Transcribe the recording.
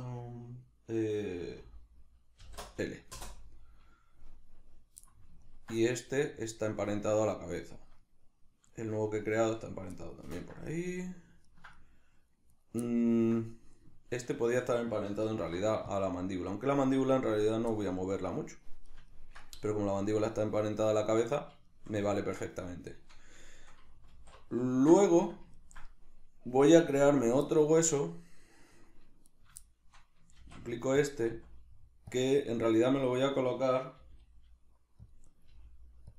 L. Y este está emparentado a la cabeza. El nuevo que he creado está emparentado también por ahí. Este podría estar emparentado en realidad a la mandíbula, aunque la mandíbula en realidad no voy a moverla mucho. Pero como la mandíbula está emparentada a la cabeza, me vale perfectamente. Luego voy a crearme otro hueso. Aplico este, que en realidad me lo voy a colocar